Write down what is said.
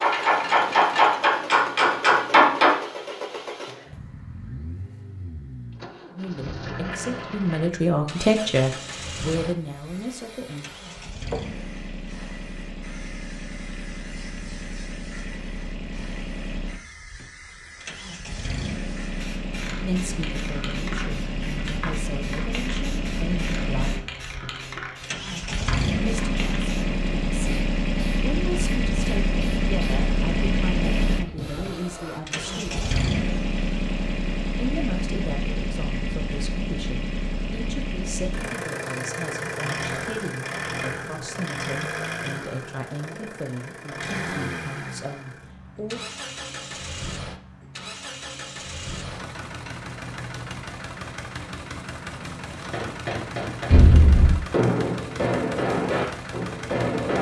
Except in military architecture, where the narrowness of the mincemeat revelation, I say revelation and blood. Mr. Johnson, when those speeches taken together, I think my method can be very easily understood. In the most elaborate examples of this condition, each of these separate areas has a branch heading, a cross center, and a triangular filling with 2 feet on its own.